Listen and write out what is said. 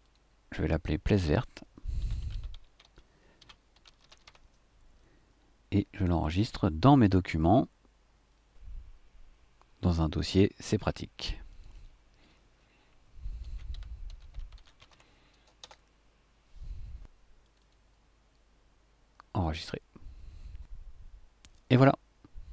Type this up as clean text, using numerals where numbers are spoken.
Je vais l'appeler Place Verte. Et je l'enregistre dans mes documents. Dans un dossier, c'est pratique. Enregistrer. Et voilà.